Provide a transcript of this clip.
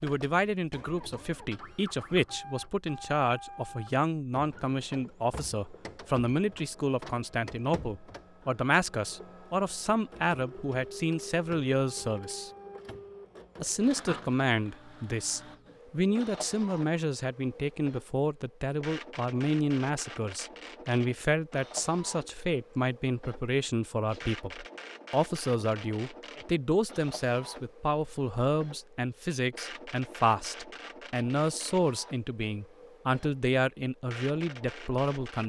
We were divided into groups of 50, each of which was put in charge of a young non-commissioned officer from the military school of Constantinople, or Damascus, or of some Arab who had seen several years' service. A sinister command, this. We knew that similar measures had been taken before the terrible Armenian massacres, and we felt that some such fate might be in preparation for our people. Officers are due. They dose themselves with powerful herbs and physics and fast, and nurse sores into being until they are in a really deplorable condition.